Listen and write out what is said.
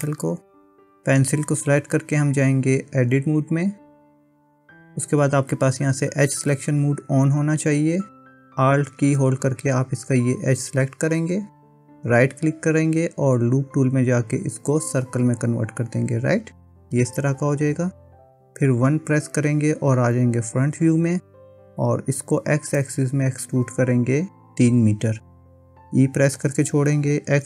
Pencil को select करके हम जाएंगे एडिट मोड में। उसके बाद आपके पास यहाँ से एज सिलेक्शन मोड ऑन होना चाहिए। आल्ट की होल्ड करके आप इसका ये एज सेलेक्ट करेंगे, राइट क्लिक करेंगे और लूप टूल में जाके इसको सर्कल में कन्वर्ट कर देंगे। राइट, ये इस तरह का हो जाएगा। फिर 1 प्रेस करेंगे और आ जाएंगे फ्रंट व्यू में और इसको एक्स एक्सिस में एक्सट्रूड करेंगे 3 मीटर। ई प्रेस करके छोड़ेंगे, एक्स